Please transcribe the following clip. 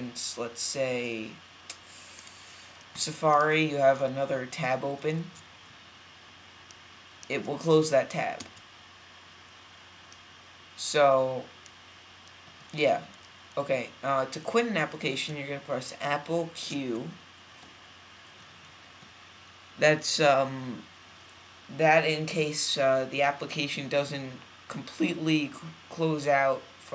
let's say Safari, you have another tab open, it will close that tab. So, yeah. Okay, to quit an application, you're going to press Apple Q. That's, that in case the application doesn't completely close out